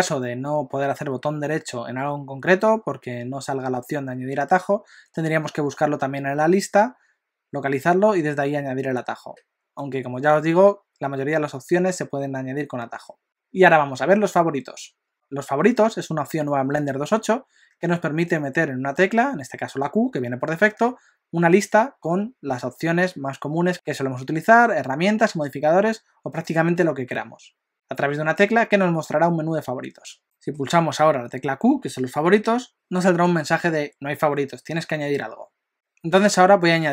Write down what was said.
caso de no poder hacer botón derecho en algo en concreto, porque no salga la opción de añadir atajo, tendríamos que buscarlo también en la lista, localizarlo y desde ahí añadir el atajo. Aunque como ya os digo, la mayoría de las opciones se pueden añadir con atajo. Y ahora vamos a ver los favoritos. Los favoritos es una opción nueva en Blender 2.8 que nos permite meter en una tecla, en este caso la Q, que viene por defecto, una lista con las opciones más comunes que solemos utilizar, herramientas, modificadores o prácticamente lo que queramos, a través de una tecla que nos mostrará un menú de favoritos. Si pulsamos ahora la tecla Q, que son los favoritos, nos saldrá un mensaje de no hay favoritos, tienes que añadir algo. Entonces ahora voy a añadir